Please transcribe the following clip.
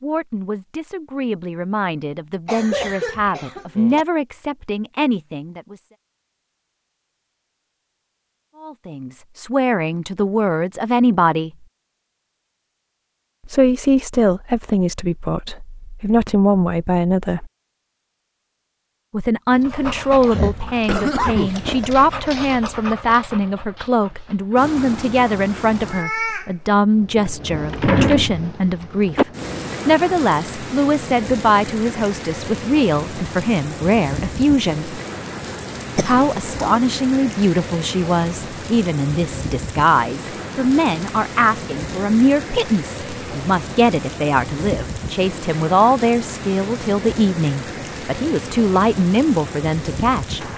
Wharton was disagreeably reminded of the venturous habit of never accepting anything that was said. All things, swearing to the words of anybody. So you see, still, everything is to be bought, if not in one way, by another. With an uncontrollable pang of pain, she dropped her hands from the fastening of her cloak and wrung them together in front of her, a dumb gesture of contrition and of grief. Nevertheless, Louis said goodbye to his hostess with real, and for him, rare effusion. How astonishingly beautiful she was, even in this disguise. For men are asking for a mere pittance, and must get it if they are to live, chased him with all their skill till the evening. But he was too light and nimble for them to catch,